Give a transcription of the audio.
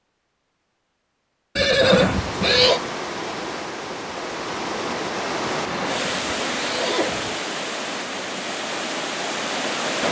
(no speech)